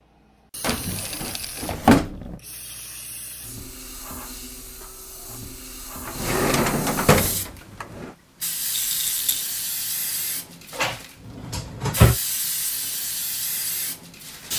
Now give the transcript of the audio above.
(no speech)